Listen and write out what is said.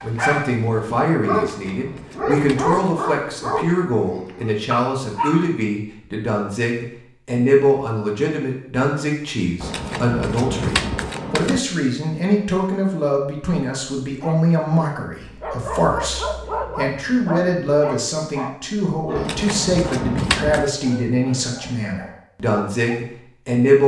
When something more fiery is needed, we can twirl the flecks of pure gold in a chalice of eau de vie de Danzig and nibble on legitimate Danzig cheese, unadulterated. For this reason, any token of love between us would be only a mockery, a farce. And true wedded love is something too holy, too sacred to be travestied in any such manner. Danzig and nibble